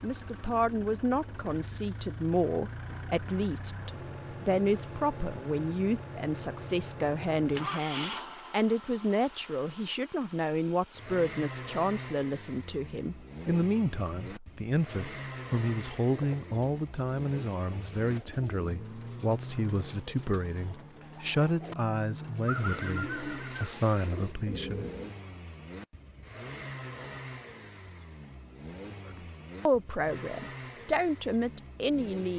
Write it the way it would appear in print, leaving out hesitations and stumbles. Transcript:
Mr. Pardon was not conceited more, at least, than is proper when youth and success go hand in hand, and it was natural he should not know in what spirit Miss Chancellor listened to him. In the meantime, the infant, whom he was holding all the time in his arms very tenderly, whilst he was vituperating, shut its eyes languidly, a sign of repletion. Programme. Don't omit any need